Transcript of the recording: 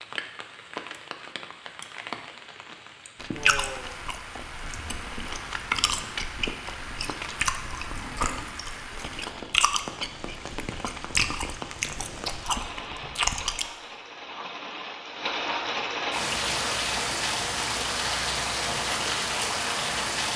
(no speech)